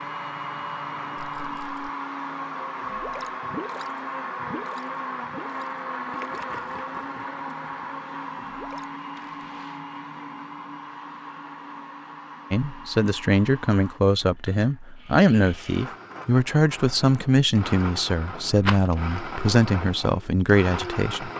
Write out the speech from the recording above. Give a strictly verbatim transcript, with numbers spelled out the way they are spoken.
said the stranger, coming close up to him. "I am no thief." "You are charged with some commission to me, sir," said Madeline, presenting herself in great agitation.